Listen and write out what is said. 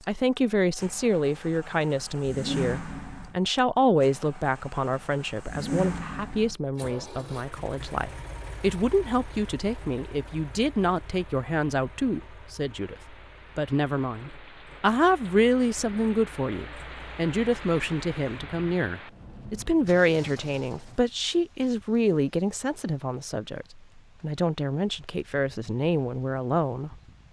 I thank you very sincerely for your kindness to me this year, and shall always look back upon our friendship as one of the happiest memories of my college life." "It wouldn't help you to take me if you did not take your hands out too," said Judith. "But never mind. I have really something good for you," and Judith motioned to him to come nearer. "It's been very entertaining, but she is really getting sensitive on the subject, and I don't dare mention Kate Ferris's name when we're alone."